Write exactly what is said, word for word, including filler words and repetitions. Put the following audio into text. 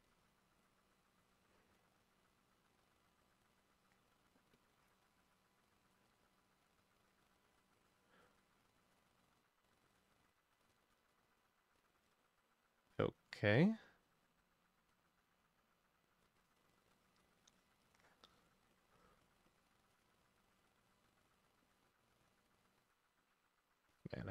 Okay.